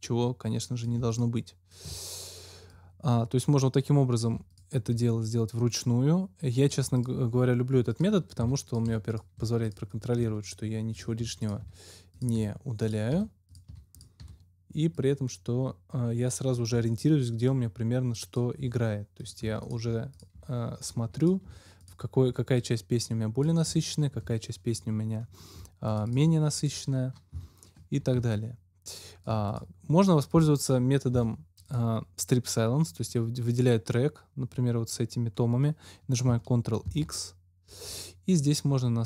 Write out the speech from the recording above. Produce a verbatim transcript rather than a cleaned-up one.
чего, конечно же, не должно быть. А, то есть можно вот таким образом это дело сделать вручную. Я, честно говоря, люблю этот метод, потому что он мне, во-первых, позволяет проконтролировать, что я ничего лишнего не удаляю. И при этом, что э, я сразу уже ориентируюсь, где у меня примерно что играет. То есть я уже э, смотрю, в какой, какая часть песни у меня более насыщенная, какая часть песни у меня э, менее насыщенная и так далее. А, можно воспользоваться методом Uh, strip silence, то есть я выделяю трек, например, вот с этими томами, нажимаю контрол икс, и здесь можно